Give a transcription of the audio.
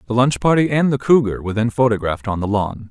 The lunch party and the cougar were then photographed on the lawn.